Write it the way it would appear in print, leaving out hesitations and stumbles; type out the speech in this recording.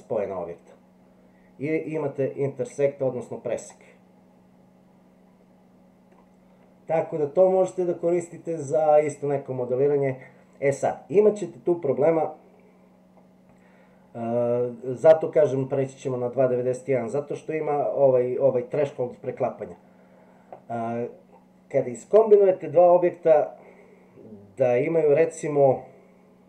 spojen objekta. I imate intersect, odnosno presek. Tako da to možete da koristite za isto neko modeliranje. Sad, imat ćete tu problema, zato kažem preći ćemo na 2.91, zato što ima ovaj threshold preklapanja. Kada iskombinujete dva objekta da imaju recimo